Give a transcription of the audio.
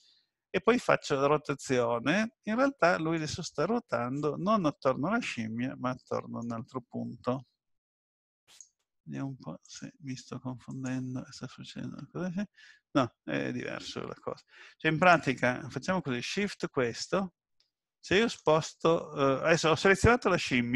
e poi faccio la rotazione, in realtà lui adesso sta ruotando non attorno alla scimmia, ma attorno a un altro punto. Vediamo un po' se mi sto confondendo e sta succedendo qualcosa. No, è diverso la cosa. Cioè in pratica facciamo così, shift questo, se io sposto, adesso ho selezionato la scimmia,